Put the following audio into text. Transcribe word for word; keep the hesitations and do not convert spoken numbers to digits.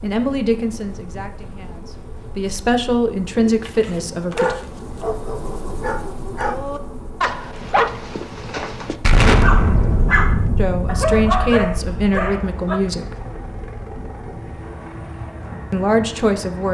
In Emily Dickinson's exacting hands, the especial intrinsic fitness of a show a strange cadence of inner rhythmical music. A large choice of words